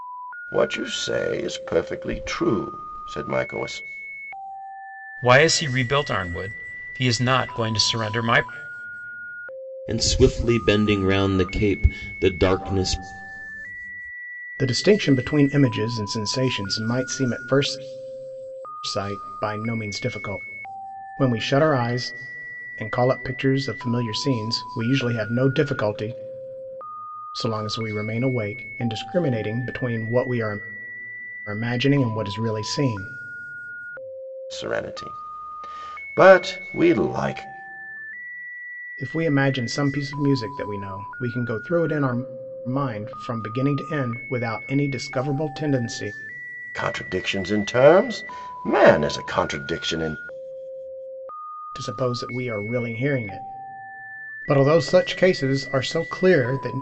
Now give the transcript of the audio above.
"What you say is perfectly true," said Michaelis. "Why has he rebuilt Arnwood if he is not going to surrender my..." And swiftly bending round the cape, the darkness... The distinction between images and sensations might seem at first sight by no means difficult. When we shut our eyes and call up pictures of familiar scenes, we usually have no difficulty, so long as we remain awake, in discriminating between what we are imagining and what is really seen. Serenity. But we like... If we imagine some piece of music that we know, we can go through it in our mind from beginning to end without any discoverable tendency. Contradictions in terms? Man is a contradiction in... to suppose that we are really hearing it. But although such cases are so clear that